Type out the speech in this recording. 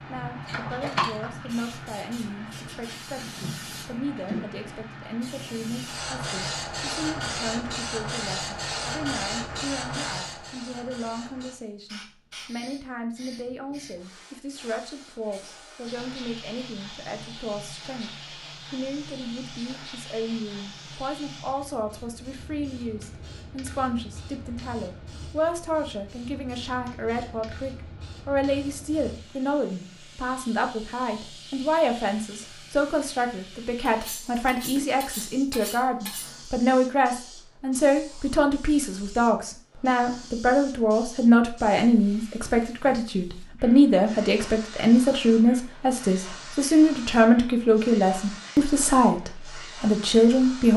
Now, the brother was could multiply any means expected gravity, but neither had they expected any such movement as this. He seemed determined to go to the letter. Every night he rang her up, and they had a long conversation. Many times in the day also, if these wretched dwarfs were going to make anything to add to Thor's strength. He knew that it would be his own ruin. Poison of all sorts was to be freely used, and sponges dipped in tallow. Worse torture than giving a shark a red-hot prick, or a lady steel linoleum fastened up with hide, and wire fences so constructed that the cat might find easy access into a garden, but no egress, and so be torn to pieces with dogs. Now, the brother dwarfs had not by any means expected gratitude, but neither had they expected any such rudeness as this, so soon they determined to give Loki a lesson. With the sight, and the children behold